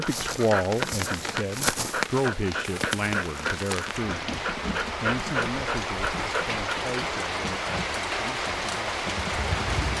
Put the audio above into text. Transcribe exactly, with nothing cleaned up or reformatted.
The squall, as he said, drove his ship landward to Veracruz, and he sent messages to the Spanish coast.